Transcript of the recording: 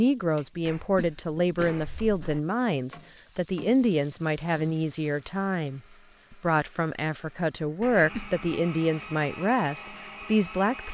Negroes be imported to labor in the fields and mines, that the Indians might have an easier time. Brought from Africa to work, that the Indians might rest, these black